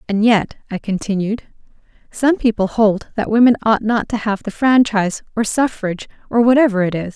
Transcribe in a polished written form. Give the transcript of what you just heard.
And yet, I continued, some people hold that women ought not to have the franchise or suffrage or whatever it is.